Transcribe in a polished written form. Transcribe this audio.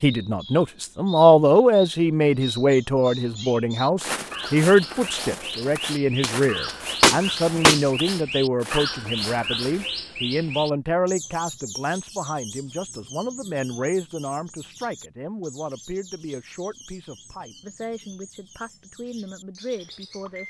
He did not notice them, although as he made his way toward his boarding house, he heard footsteps directly in his rear, and suddenly noting that they were approaching him rapidly, he involuntarily cast a glance behind him just as one of the men raised an arm to strike at him with what appeared to be a short piece of pipe. The conversation which had passed between them at Madrid before this